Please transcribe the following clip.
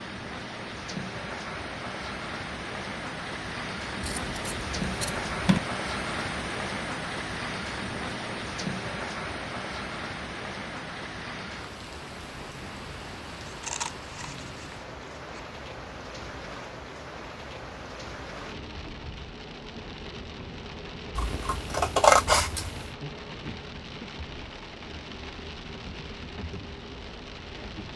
(no speech)